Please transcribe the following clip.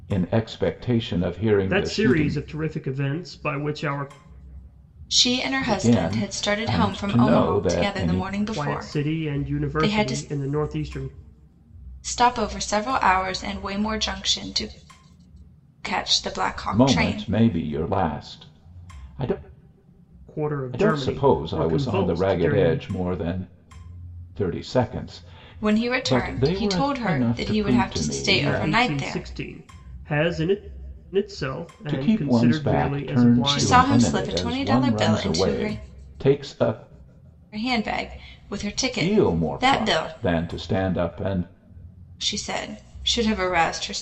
in expectation of hearing that series of terrific events by which our... She and her husband had started home from Omaha together the morning before. City and university they had to in the northeastern. Stop over several hours in Waymore Junction to catch the Black Hawk train. Moment may be your last. I don't suppose I was on the ragged edge more than 30 seconds. When he returned, he told her that he would have to stay overnight there. Has in itself to keep one's back turned. She saw him slip a $20 bill into her handbag with her ticket. That bill, than to stand up and, she said, should have aroused her